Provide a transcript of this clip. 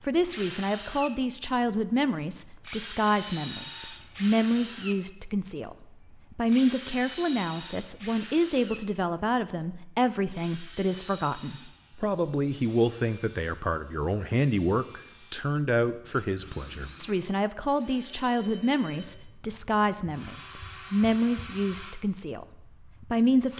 For this reason, I have called these childhood memories disguise memories, memories used to conceal. By means of careful analysis, one is able to develop out of them everything that is forgotten. Probably he will think that they are part of your own handiwork, turned out for his pleasure. For this reason, I have called these childhood memories disguise memories, memories used to conceal. By means of